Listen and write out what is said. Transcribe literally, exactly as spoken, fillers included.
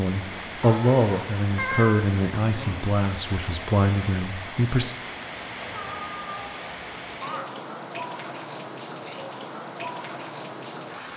A lull having occurred in the icy blast which was blinding him, he perceived